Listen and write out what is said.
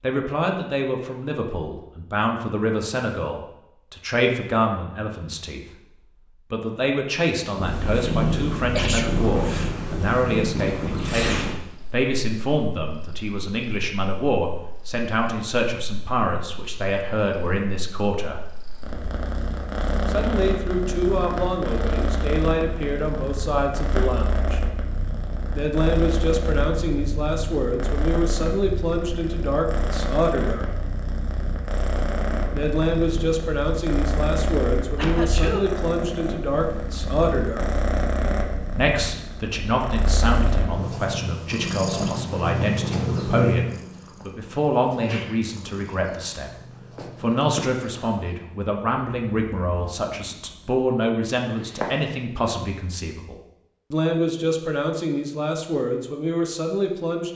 They replied that they were from Liverpool, and bound for the river Senegal, to trade for gum and elephants' teeth; but that they were chased on that coast by 2 French men of war, and narrowly escaped being taken. Davis informed them that he was an English man of war, sent out in search of some pirates which they had heard were in this quarter. Suddenly, through 2 oblong openings, daylight appeared on both sides of the lounge. Ned Land was just pronouncing these last words when we were suddenly plunged into darkness, utter darkness. Ned Land was just pronouncing these last words when we were suddenly plunged into darkness, utter darkness. Next, the tchinovniks sounded him on the question of Chichikov's possible identity with Napoleon, but before long they had reason to regret the step, for Nozdrev responded with a rambling rigmarole such as bore no resemblance to anything possibly conceivable. Land was just pronouncing these last words when we were suddenly plunged